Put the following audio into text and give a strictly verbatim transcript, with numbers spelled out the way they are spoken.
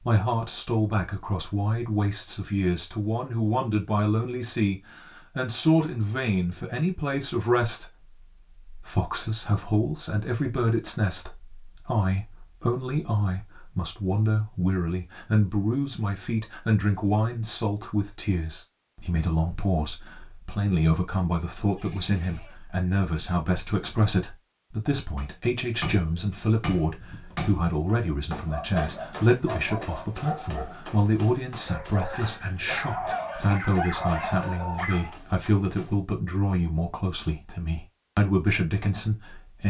My heart stole back across wide wastes of years to one who wandered by a lonely sea and sought in vain for any place of rest. Foxes have holes and every bird its nest. I, only I, must wander wearily and bruise my feet and drink wine salt with tears. He made a long pause, plainly overcome by the thought that was in him and nervous how best to express it. At this point, H H Jones and Philip Ward, who had already risen from their chairs, led the bishop off the platform, while the audience sat breathless and shocked. Bad though this night's happening will be, I feel that it will but draw you more closely to me. Were Bishop Dickinson,